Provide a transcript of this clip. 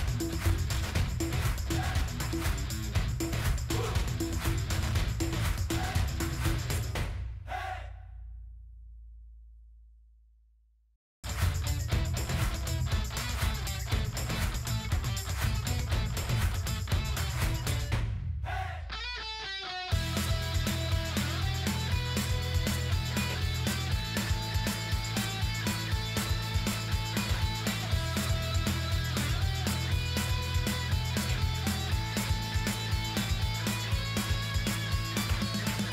(no speech)